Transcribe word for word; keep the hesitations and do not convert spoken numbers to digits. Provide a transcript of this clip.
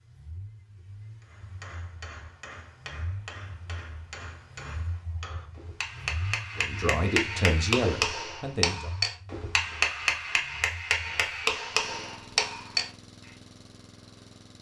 When dried, it turns yellow and then dark.